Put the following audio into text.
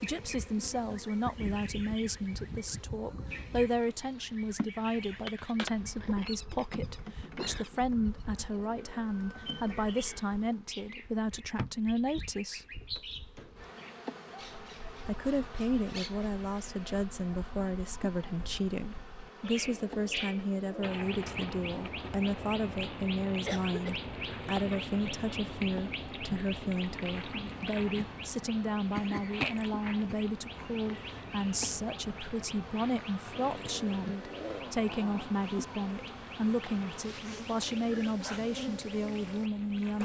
The gipsies themselves were not without amazement at this talk, though their attention was divided by the contents of Maggie's pocket, which the friend at her right hand had by this time emptied without attracting her notice. "I could have paid it with what I lost to Judson before I discovered him cheating." This was the first time he had ever alluded to the duel, and the thought of it in Mary's mind added a faint touch of fear to her feeling toward him. Baby, sitting down by Maggie and allowing the baby to crawl. "And such a pretty bonnet and frock," she added, taking off Maggie's bonnet and looking at it, while she made an observation to the old woman in the